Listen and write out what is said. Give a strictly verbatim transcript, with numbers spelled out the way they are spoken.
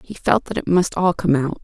He felt that it must all come out.